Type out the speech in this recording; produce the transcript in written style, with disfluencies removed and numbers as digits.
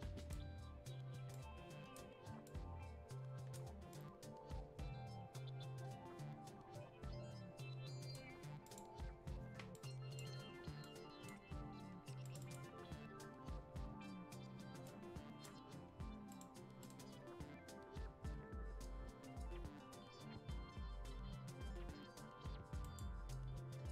(no speech)